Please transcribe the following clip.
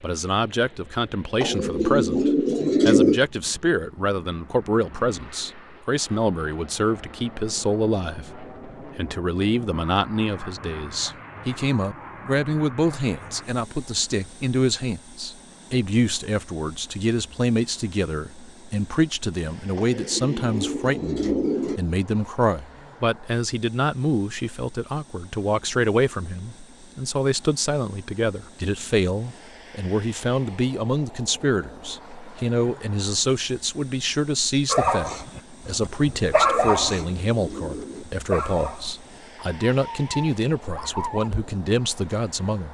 but as an object of contemplation for the present, as objective spirit rather than corporeal presence, Grace Melbury would serve to keep his soul alive and to relieve the monotony of his days. He came up, grabbing with both hands, and I put the stick into his hands. Abe used afterwards to get his playmates together and preach to them in a way that sometimes frightened them and made them cry. But as he did not move, she felt it awkward to walk straight away from him, and so they stood silently together. Did it fail, and were he found to be among the conspirators, Hino and his associates would be sure to seize the fact as a pretext for assailing Hamilcar. After a pause, I dare not continue the enterprise with one who condemns the gods among them.